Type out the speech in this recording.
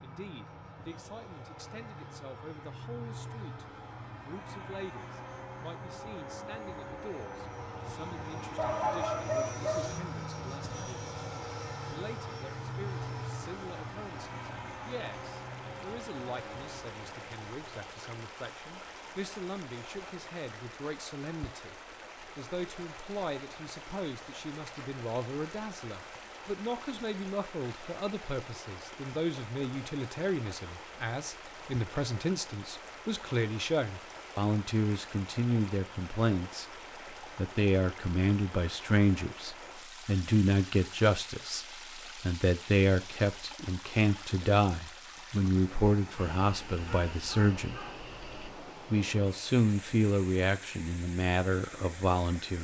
Indeed, the excitement extended itself over the whole street. Groups of ladies might be seen standing at the doors to summon the interesting tradition in which Mrs. Kendrick's had last appeared. Relating their experiences of similar occurrences. "Yes, there is a likeness," said Mr. Kenwigs, after some reflection. Mr. Lumbey shook his head with great solemnity, as though to imply that he supposed that she must have been rather a dazzler. "But knockers may be muffled for other purposes than those of mere utilitarianism, as, in the present instance, was clearly shown." Volunteers continued their complaints that they are commanded by strangers and do not get justice, and that they are kept in camp to die when reported for hospital by the surgeon. We shall soon feel a reaction in the matter of volunteering.